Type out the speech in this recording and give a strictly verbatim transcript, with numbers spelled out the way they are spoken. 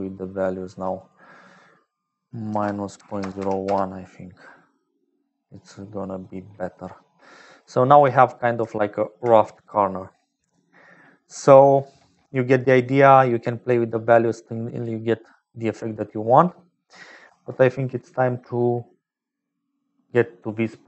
with the values now. Minus zero point zero one, I think it's gonna be better. So now we have kind of like a rough corner. So you get the idea, you can play with the values and you get the effect that you want. But I think it's time to get to this